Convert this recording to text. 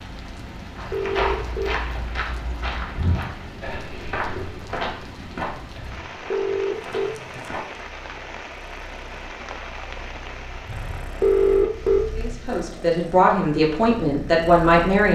Post that had brought him the appointment that one might marry